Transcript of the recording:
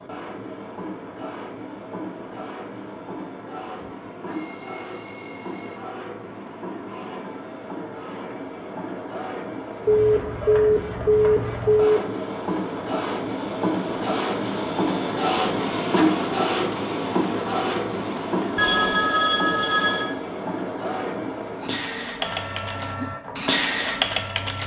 (no speech)